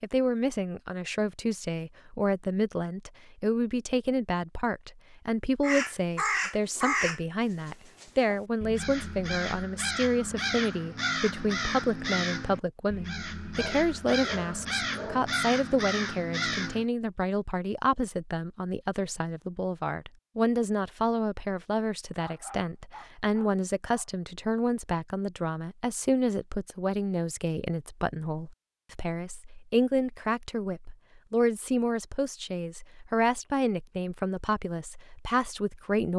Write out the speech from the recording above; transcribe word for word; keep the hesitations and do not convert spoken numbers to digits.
If they were missing on a Shrove Tuesday or at the Mid-Lent, it would be taken in bad part, and people would say, there's something behind that. There, one lays one's finger on a mysterious affinity between public men and public women. The carriage light of masks caught sight of the wedding carriage containing the bridal party opposite them on the other side of the boulevard. One does not follow a pair of lovers to that extent, and one is accustomed to turn one's back on the drama as soon as it puts a wedding nosegay in its buttonhole. Paris, England cracked her whip. Lord Seymour's postchaise, harassed by a nickname from the populace, passed with great noise.